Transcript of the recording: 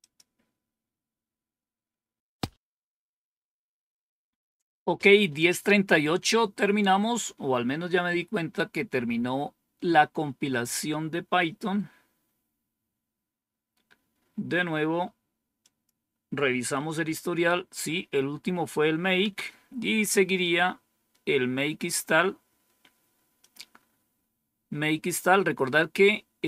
Ok, 10:38 terminamos, o al menos ya me di cuenta que terminó la compilación de Python. De nuevo, revisamos el historial. Sí, el último fue el make y seguiría el make install. Recordar que